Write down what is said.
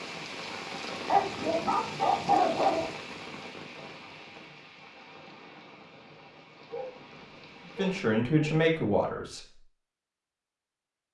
Venture into Jamaica waters.